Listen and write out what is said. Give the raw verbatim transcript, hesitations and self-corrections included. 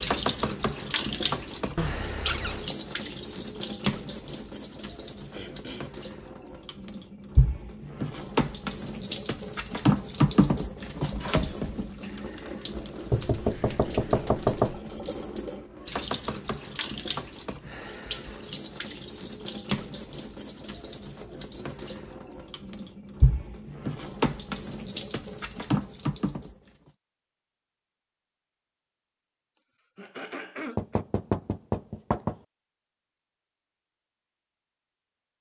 (no speech)